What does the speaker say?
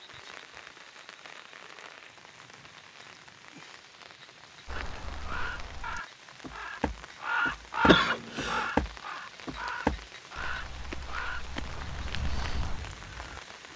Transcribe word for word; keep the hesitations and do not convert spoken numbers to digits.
(no speech)